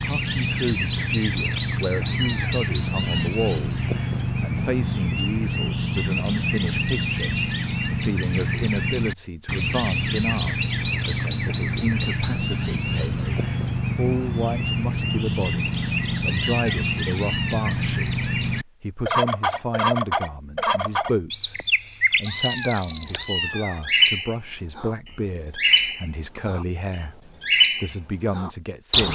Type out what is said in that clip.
passing through his studio, where a few studies hung on the walls, and facing the easel stood an unfinished picture, a feeling of inability to advance in art, a sense of his incapacity came over him. Full, white, muscular body, then dried it with a rough bath sheet. He put on his fine undergarments and his boots, and sat down before the glass to brush his black beard and his curly hair, that had begun to get thin